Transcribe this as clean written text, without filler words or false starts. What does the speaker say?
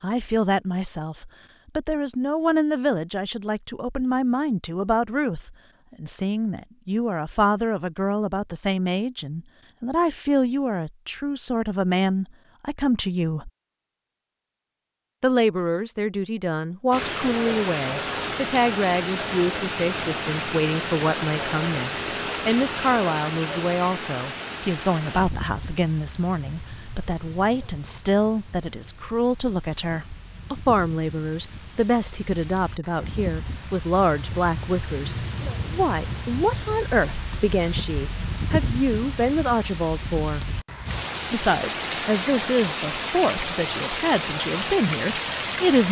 I feel that myself, but there is no one in the village I should like to open my mind to about Ruth, and seeing that you are a father of a girl about the same age, and that I feel you are a true sort of a man, I come to you." The labourers, their duty done, walked coolly away. The tagrag withdrew to a safe distance, waiting for what might come next, and Miss Carlyle moved away also. "He is going about the house again this morning, but that white and still that it is cruel to look at her." A farm labourer's, the best he could adopt about here, with large black whiskers. "Why, what on earth," began she, "have you been with Archibald for? Besides, as this is the 4th that she has had since she has been here, it is